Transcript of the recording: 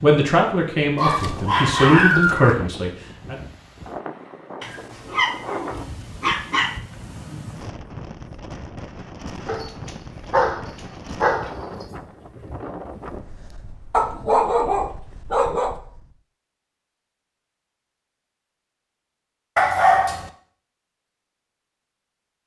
When the traveller came up with them, he saluted them courteously.